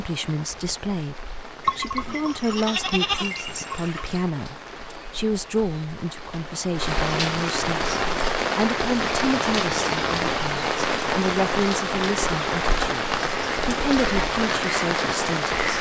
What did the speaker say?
accomplishments displayed. She performed her last new pieces upon the piano. She was drawn into conversation by her hostess, and upon the timid modesty of her parts and the reverence of her listening attitude depended her future social status.